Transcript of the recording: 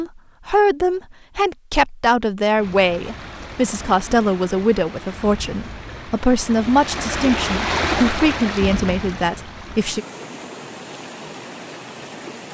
heard them, and kept out of their way. Mrs. Costello was a widow with a fortune, a person of much distinction, who frequently intimated that, if she